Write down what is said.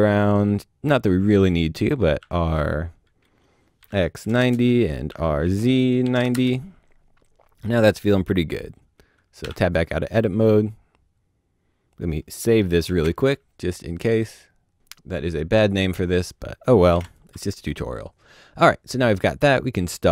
around, not that we really need to, but RX90 and RZ90. Now that's feeling pretty good. So tab back out of edit mode. Let me save this really quick, just in case. That is a bad name for this, but oh well, it's just a tutorial. All right, so now we've got that. We can start